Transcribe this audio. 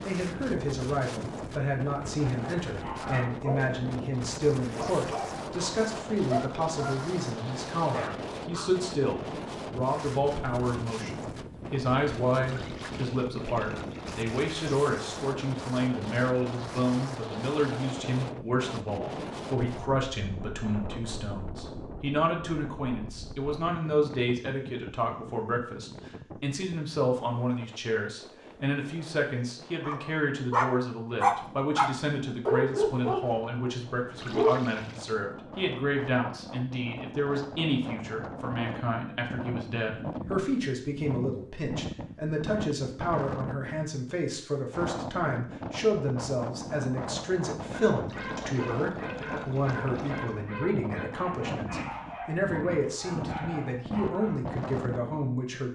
They had heard of his arrival, but had not seen him enter, and, imagining him still in court, discussed freely the possible reason of his calling. He stood still, robbed of all power and motion. His eyes wide, his lips apart. They wasted o'er a scorching flame the marrow of his bones, but the miller used him worst of all, for he crushed him between 2 stones. He nodded to an acquaintance. It was not in those days etiquette to talk before breakfast, and seated himself on one of these chairs, and in a few seconds he had been carried to the doors of a lift, by which he descended to the great and splendid hall in which his breakfast would be automatically served. He had grave doubts, indeed, if there was any future for mankind after he was dead. Her features became a little pinched, and the touches of powder on her handsome face for the first time showed themselves as an extrinsic film to her, one her equal in breeding and accomplishments. In every way it seemed to me that he only could give her the home which her